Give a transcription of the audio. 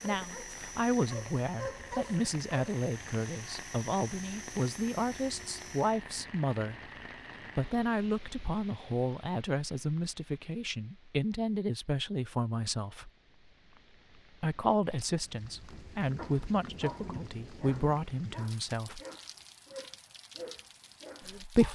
Now, I was aware that Mrs. Adelaide Curtis of Albany was the artist's wife's mother, but then I looked upon the whole address as a mystification, intended especially for myself. I called assistance, and with much difficulty we brought him to himself.